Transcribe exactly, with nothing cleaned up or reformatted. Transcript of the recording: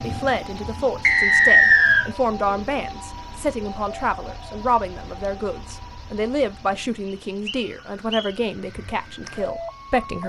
They fled into the forests instead, and formed armed bands, setting upon travelers and robbing them of their goods, and they lived by shooting the king's deer and whatever game they could catch and kill. Expecting her